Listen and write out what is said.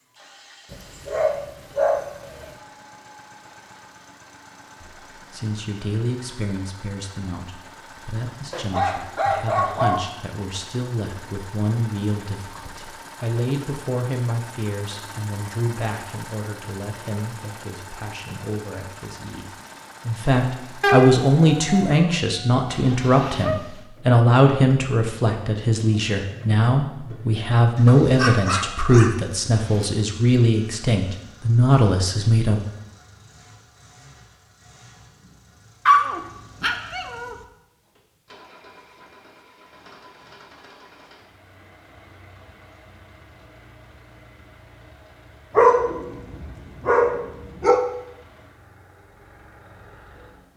Since your daily experience bears them out, but at this juncture I have a hunch that we're still left with one real difficulty. I laid before him my fears and then drew back in order to let him get his passion over at his ease. In fact, I was only too anxious not to interrupt him, and allowed him to reflect at his leisure. Now, we have no evidence to prove that Sneffels is really extinct. The Nautilus is made of...